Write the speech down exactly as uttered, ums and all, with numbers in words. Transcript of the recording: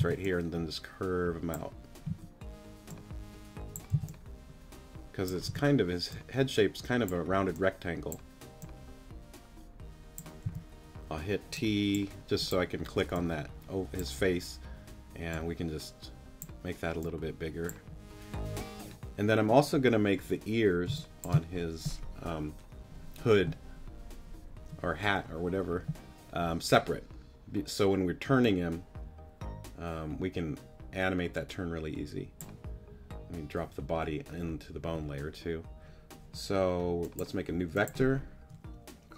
right here and then just curve them out. Because it's kind of, his head shape's kind of a rounded rectangle. I'll hit T just so I can click on that, oh, his face, and we can just make that a little bit bigger. And then I'm also going to make the ears on his um, hood or hat or whatever um, separate. So when we're turning him, um, we can animate that turn really easy. Let me drop the body into the bone layer too. So let's make a new vector,